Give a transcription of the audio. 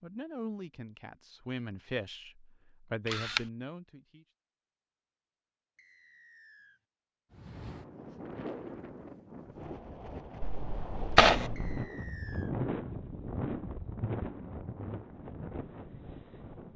But not only can cats swim and fish, but they have been known to teach.